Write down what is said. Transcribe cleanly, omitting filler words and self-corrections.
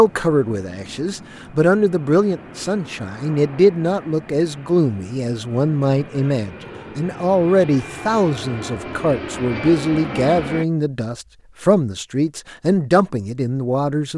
covered with ashes, but under the brilliant sunshine it did not look as gloomy as one might imagine, and already thousands of carts were busily gathering the dust from the streets and dumping it in the waters